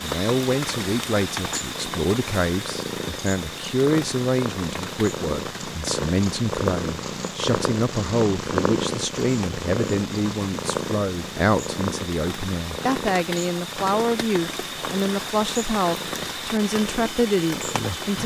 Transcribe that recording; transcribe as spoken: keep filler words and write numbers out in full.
They all went a week later to explore the caves. They found a curious arrangement of brickwork and cement and clay, shutting up a hole through which the stream had evidently once flowed out into the open air. Death agony in the flower of youth and in the flush of health turns intrepidity into